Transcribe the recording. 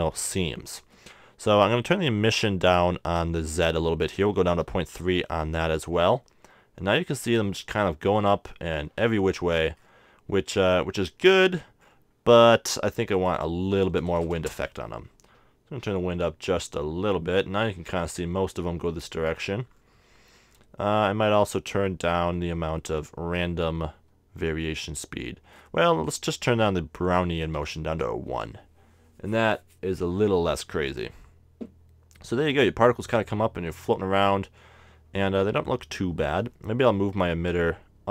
seams. So I'm going to turn the emission down on the Z a little bit here. We'll go down to 0.3 on that as well. And now you can see them just kind of going up and every which way, which is good, but I think I want a little bit more wind effect on them. I'm going to turn the wind up just a little bit. Now you can kind of see most of them go this direction. I might also turn down the amount of random variation speed. Well, let's just turn down the Brownian motion down to a 1. And that is a little less crazy. So there you go, your particles kind of come up and you're floating around, and they don't look too bad. Maybe I'll move my emitter